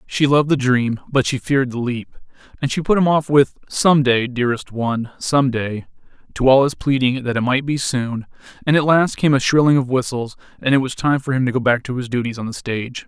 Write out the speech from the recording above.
She loved the dream, but she feared the leap, and she put him off with, "Someday, dearest one, someday," to all his pleading that it might be soon, and at last came a shrilling of whistles, and it was time for him to go back to his duties on the stage.